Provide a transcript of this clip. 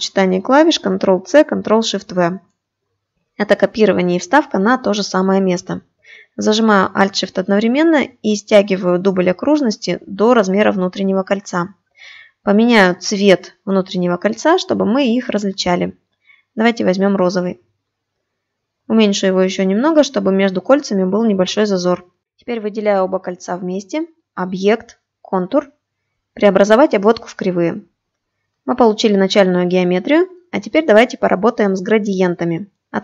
сочетание клавиш Ctrl-C, Ctrl-Shift-V. Это копирование и вставка на то же самое место. Зажимаю Alt-Shift одновременно и стягиваю дубль окружности до размера внутреннего кольца. Поменяю цвет внутреннего кольца, чтобы мы их различали. Давайте возьмем розовый. Уменьшу его еще немного, чтобы между кольцами был небольшой зазор. Теперь выделяю оба кольца вместе. Объект, контур. Преобразовать обводку в кривые. Мы получили начальную геометрию, а теперь давайте поработаем с градиентами.